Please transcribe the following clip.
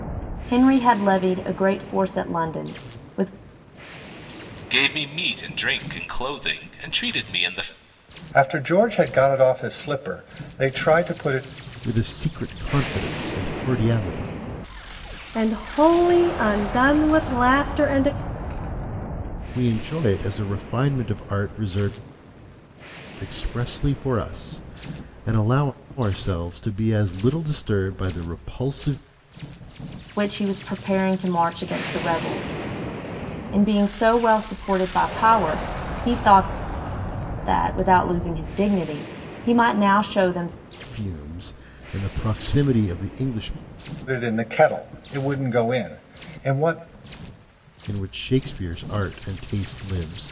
Henry had levied a great force at London, gave me meat and drink and clothing, and treated me in the... After George had got it off his slipper, they tried to put it... with a secret confidence and cordiality. And wholly undone with laughter and... We enjoy it as a refinement of art reserved expressly for us, and allow ourselves to be as little disturbed by the repulsive... which he was preparing to march against the rebels. And being so well supported by power, he thought that, without losing his dignity, he might now show them fumes and the proximity of the English. Put it in the kettle. It wouldn't go in. And what? In which Shakespeare's art and taste lives.